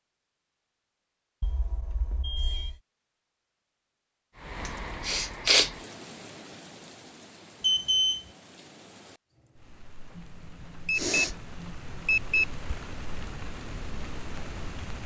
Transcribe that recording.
(no speech)